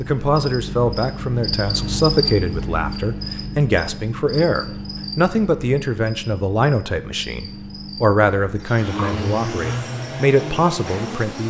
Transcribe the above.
The compositors fell back from their task suffocated with laughter and gasping for air. Nothing but the intervention of the linotype machine, or rather of the kind of men who operated, made it possible to print these